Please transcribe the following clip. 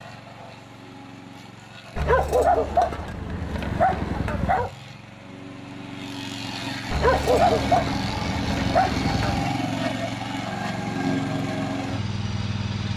(no speech)